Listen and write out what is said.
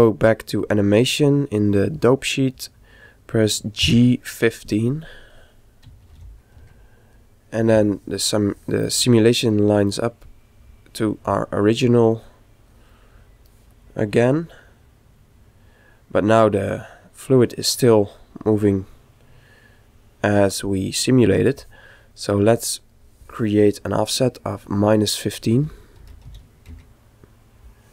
Go back to animation in the dope sheet, press G15, and then the simulation lines up to our original again, but now the fluid is still moving as we simulated. So let's create an offset of -15.